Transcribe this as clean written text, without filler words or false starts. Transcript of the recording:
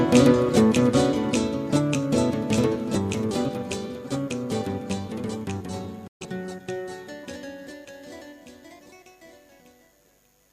(no speech)